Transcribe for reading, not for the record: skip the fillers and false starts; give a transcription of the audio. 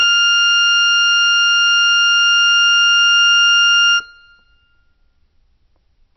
(no speech)